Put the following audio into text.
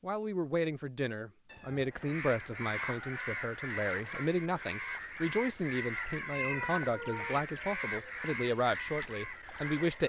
While we were waiting for dinner, I made a clean breast of my acquaintance with Hareton Larry, omitting nothing, rejoicing even to paint my own conduct as black as possible. Ridley arrived shortly, and we wished to